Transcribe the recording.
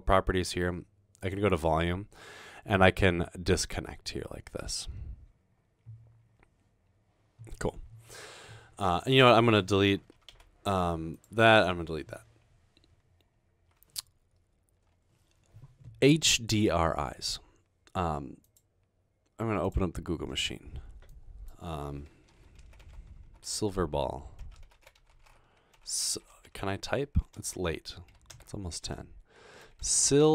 properties here, I can go to volume and I can disconnect here like this. Cool. And you know what? I'm going to delete that. I'm going to delete that. HDRIs. I'm going to open up the Google machine. Silver ball. Can I type? It's late. It's almost 10.